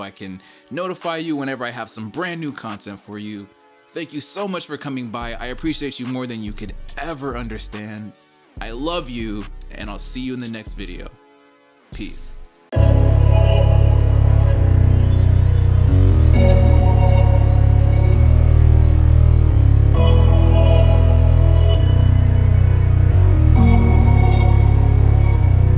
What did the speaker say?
I can notify you whenever I have some brand new content for you. Thank you so much for coming by. I appreciate you more than you could ever understand. I love you, and I'll see you in the next video. Peace.